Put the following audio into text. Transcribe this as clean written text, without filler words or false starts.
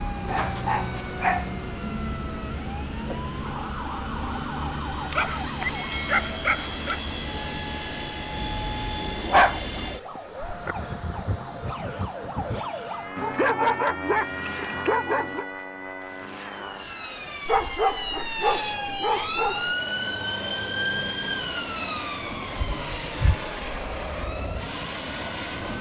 (no speech)